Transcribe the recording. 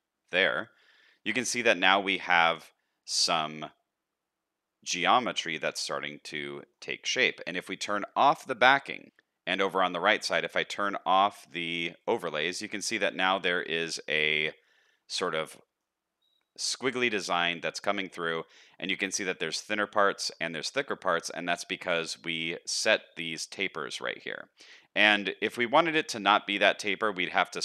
there, you can see that now we have some geometry that's starting to take shape. And if we turn off the backing, and over on the right side, if I turn off the overlays, you can see that now there is a sort of squiggly design that's coming through, and you can see that there's thinner parts and there's thicker parts, and that's because we set these tapers right here. And if we wanted it to not be that taper, we'd have to